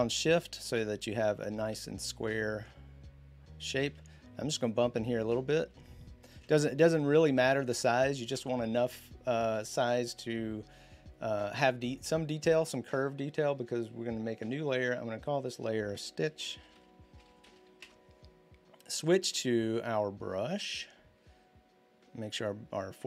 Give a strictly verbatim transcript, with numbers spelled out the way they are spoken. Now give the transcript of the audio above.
on shift so that you have a nice and square shape. I'm just going to bump in here a little bit. Doesn't, it doesn't really matter the size. You just want enough uh, size to uh, have de some detail, some curve detail, because we're going to make a new layer. I'm going to call this layer a stitch. Switch to our brush. Make sure our, our